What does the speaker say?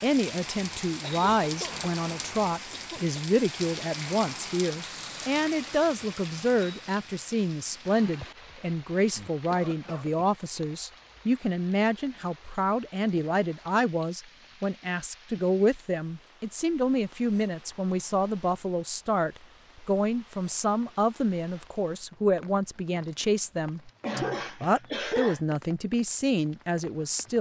Any attempt to rise when on a trot is ridiculed at once here, and it does look absurd after seeing the splendid and graceful riding of the officers. You can imagine how proud and delighted I was when asked to go with them. It seemed only a few minutes when we saw the buffalo start, going from some of the men, of course, who at once began to chase them. But there was nothing to be seen, as it was still